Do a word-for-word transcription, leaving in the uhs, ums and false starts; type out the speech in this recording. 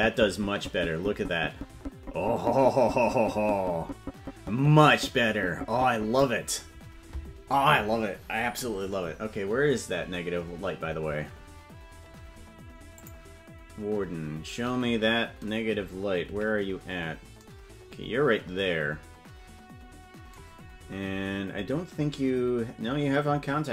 That does much better. Look at that. Oh, ho, ho, ho, ho, ho. Much better. Oh, I love it. Oh, I love it. I absolutely love it. Okay, where is that negative light, by the way? Warden, show me that negative light. Where are you at? Okay, you're right there. And I don't think you... No, you have on contact.